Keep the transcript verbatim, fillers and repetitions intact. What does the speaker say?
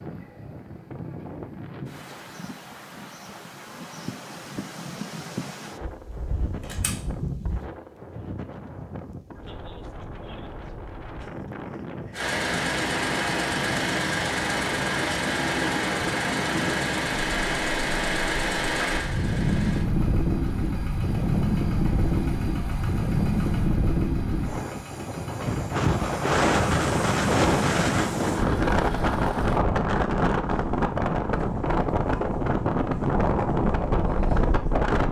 (no speech)